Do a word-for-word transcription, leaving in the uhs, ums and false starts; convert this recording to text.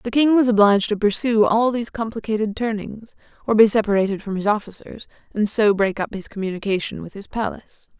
The king was obliged to pursue all these complicated turnings, or be separated from his officers, and so break up his communication with his palace.